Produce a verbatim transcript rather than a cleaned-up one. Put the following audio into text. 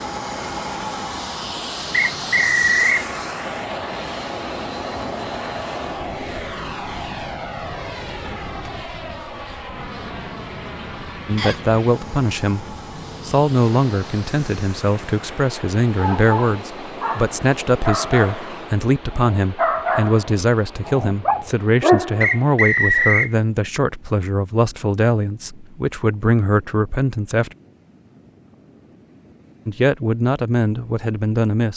that thou wilt punish him. Saul no longer contented himself to express his anger in bare words, but snatched up his spear, and leaped upon him, and was desirous to kill him, considerations to have more weight with her than the short pleasure of lustful dalliance, which would bring her to repentance after, and yet would not amend what had been done amiss.